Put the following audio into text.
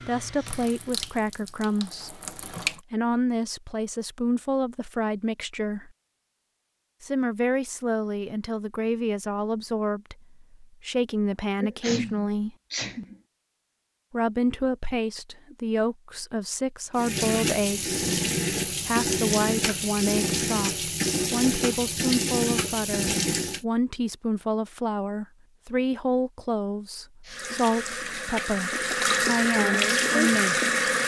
Dust a plate with cracker crumbs, and on this place a spoonful of the fried mixture. Simmer very slowly until the gravy is all absorbed, shaking the pan occasionally. Rub into a paste the yolks of 6 hard-boiled eggs, half the white of 1 egg soft, 1 tablespoonful of butter, 1 teaspoonful of flour, 3 whole cloves, salt, pepper, cayenne, and mace.